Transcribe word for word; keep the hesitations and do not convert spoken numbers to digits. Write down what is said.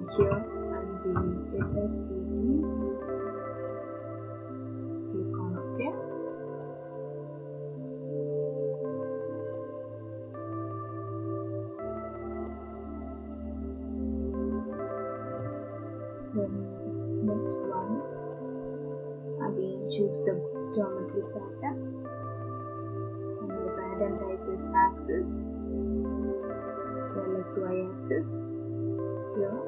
Here I'm giving it as eighteen. Click on OK. Then next one, again choose the geometry pattern, and the pattern type is axis. Select Y axis. Here